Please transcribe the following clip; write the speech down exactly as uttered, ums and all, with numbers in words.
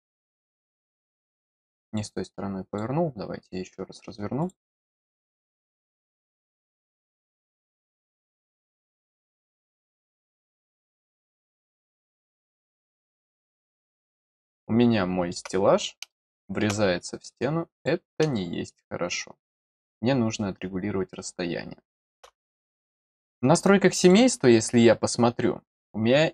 Не с той стороной повернул. Давайте я еще раз разверну. У меня мой стеллаж врезается в стену. Это не есть хорошо. Мне нужно отрегулировать расстояние. В настройках семейства, если я посмотрю, у меня